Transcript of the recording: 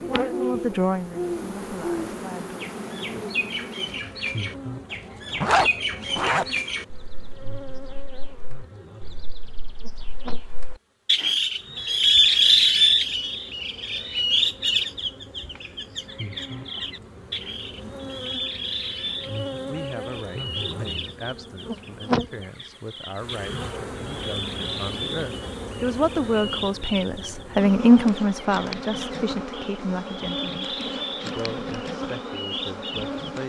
Oh, the drawing room. We have a right to claim abstinence from interference with our right to judgment on the earth. It was what the world calls penniless, having an income from his father just sufficient to keep him like a gentleman. To go into speculative legislation.